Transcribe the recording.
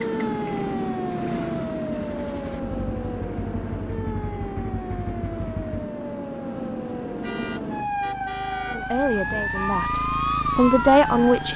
Earlier day than that, from the day on which